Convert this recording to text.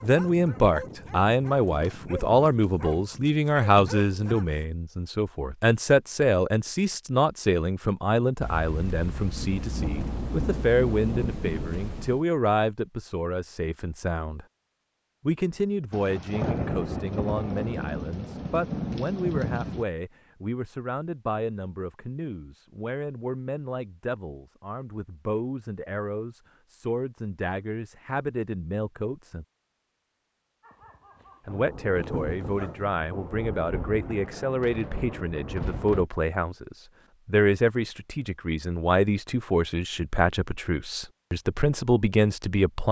Then we embarked, I and my wife, with all our movables, leaving our houses and domains, and so forth, and set sail, and ceased not sailing from island to island, and from sea to sea, with a fair wind and a favouring, till we arrived at Bussorah safe and sound. We continued voyaging and coasting along many islands, but when we were halfway, we were surrounded by a number of canoes, wherein were men like devils, armed with bows and arrows, swords and daggers, habited in mail-coats, and wet territory, voted dry, will bring about a greatly accelerated patronage of the photoplay houses. There is every strategic reason why these two forces should patch up a truce. The principle begins to be applied